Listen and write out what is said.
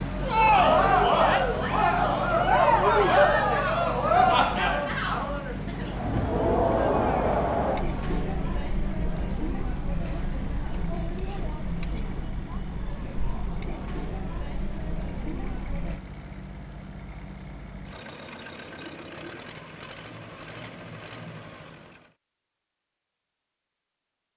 (no speech)